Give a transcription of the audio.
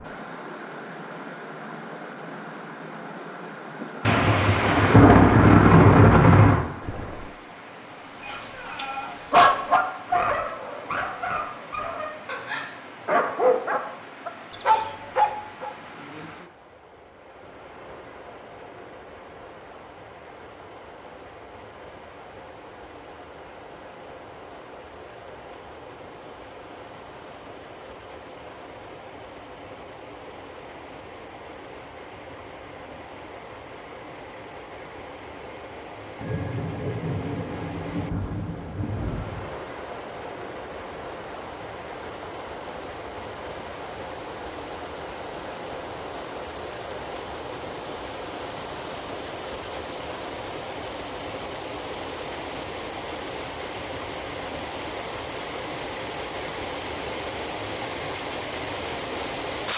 (no speech)